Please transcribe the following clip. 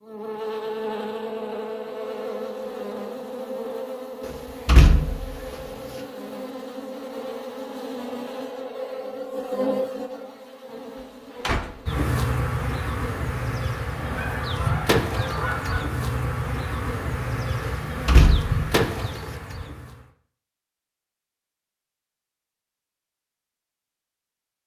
(no speech)